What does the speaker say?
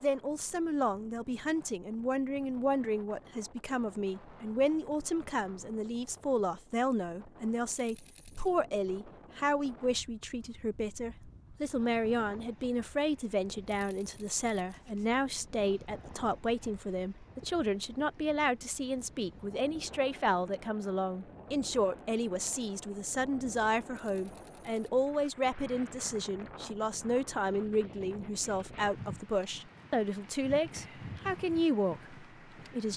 Then all summer long they'll be hunting and wondering what has become of me. And when the autumn comes and the leaves fall off, they'll know, and they'll say, "Poor Ellie, how we wish we treated her better." Little Marianne had been afraid to venture down into the cellar, and now stayed at the top waiting for them. The children should not be allowed to see and speak with any stray fowl that comes along. In short, Ellie was seized with a sudden desire for home, and always rapid in decision, she lost no time in wriggling herself out of the bush. "Hello, little two legs. How can you walk?" "It is